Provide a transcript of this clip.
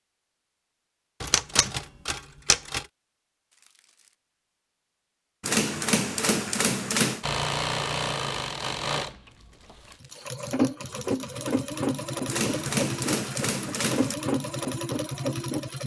(no speech)